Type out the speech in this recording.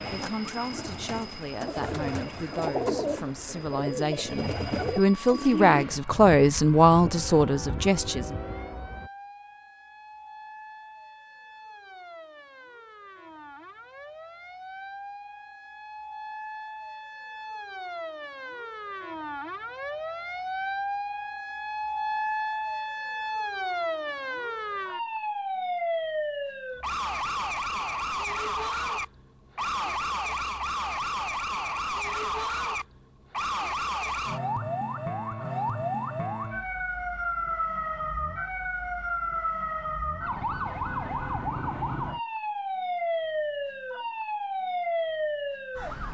They contrasted sharply at that moment with those from civilization, who in filthy rags of clothes and wild disorders of gestures